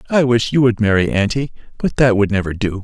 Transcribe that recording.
I wish you would marry Auntie, but that would never do.